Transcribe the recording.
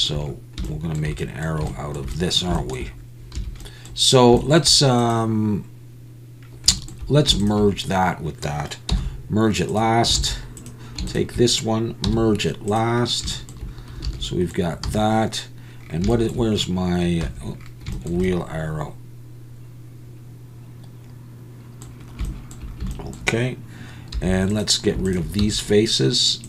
So we're going to make an arrow out of this, aren't we? So let's merge that with that. Merge it last. Take this one, merge it last. So we've got that. And where's my wheel arrow? Okay. And let's get rid of these faces.